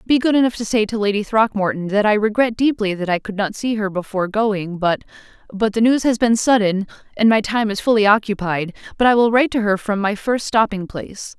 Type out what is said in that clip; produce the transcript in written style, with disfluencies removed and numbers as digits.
Be good enough to say to Lady Throckmorton that I regret deeply that I could not see her before going, but the news has been sudden, and my time is fully occupied, but I will write to her from my first stopping place.